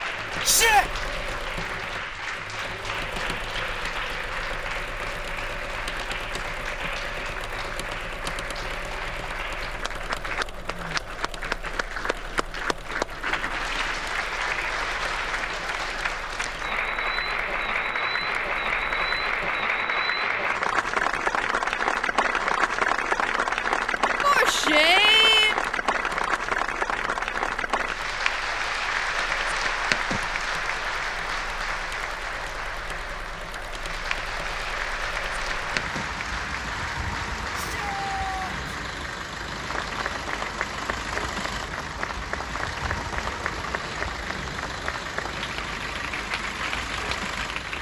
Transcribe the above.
Shit!